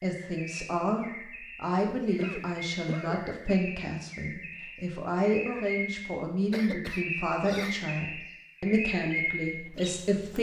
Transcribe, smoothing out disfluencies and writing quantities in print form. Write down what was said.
As things are, I believe I shall not offend Catherine if I arrange for a meeting between father and child, mechanically, as if